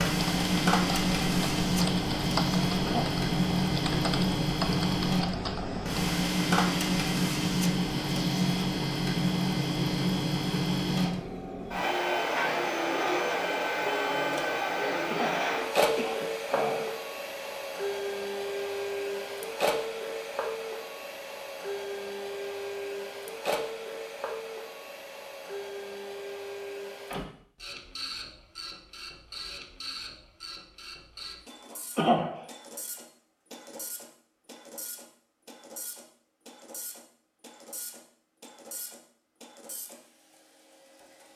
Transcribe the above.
(no speech)